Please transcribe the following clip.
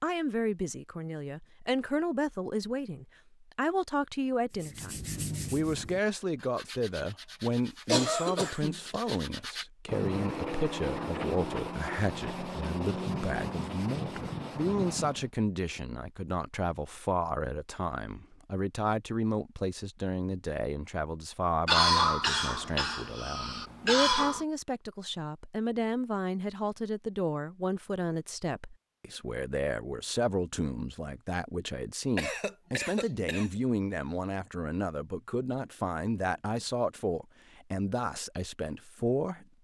I am very busy, Cornelia, and Colonel Bethel is waiting. I will talk to you at dinner time. We were scarcely got thither when we saw the prince following us, carrying a pitcher of water, a hatchet, and a little bag of mortar. Being in such a condition, I could not travel far at a time. I retired to remote places during the day and traveled as far by night as my strength would allow me. They were passing a spectacle shop, and Madame Vine had halted at the door, 1 foot on its step. Where there were several tombs like that which I had seen. I spent the day in viewing them one after another, but could not find that I sought for, and thus I spent 4